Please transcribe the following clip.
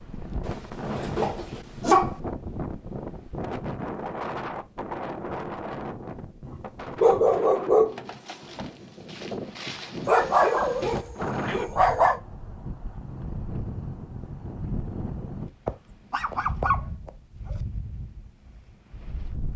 (no speech)